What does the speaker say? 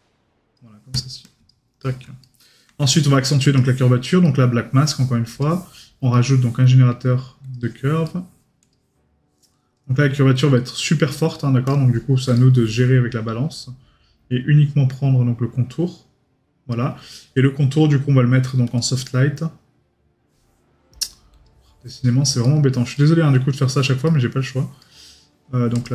Voilà, comme ceci. Tac. Ensuite, on va accentuer donc la curvature, donc la black mask, encore une fois. On rajoute donc un générateur de curve. Donc là, la curvature va être super forte, hein, d'accord? Donc du coup, c'est à nous de gérer avec la balance. Et uniquement prendre donc le contour. Voilà. Et le contour, du coup, on va le mettre donc en soft light. Décidément, c'est vraiment embêtant. Je suis désolé hein, du coup de faire ça à chaque fois, mais j'ai pas le choix. Donc là,